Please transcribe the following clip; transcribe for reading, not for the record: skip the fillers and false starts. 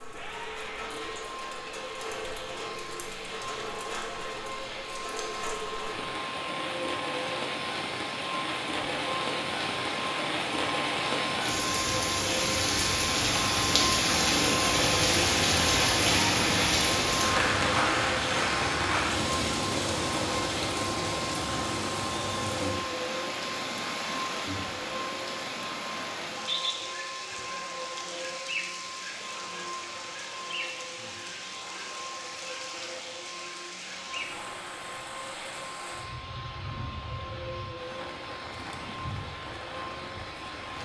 (no speech)